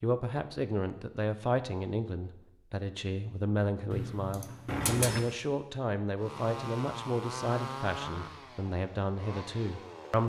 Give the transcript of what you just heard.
You are perhaps ignorant that they are fighting in England, added she, with a melancholy smile, and that in a short time they will fight in a much more decided fashion than they have done hitherto.